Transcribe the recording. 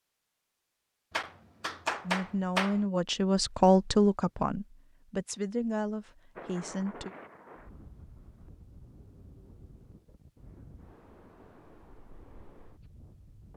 not knowing what she was called to look upon. But Svidrigailov hastened to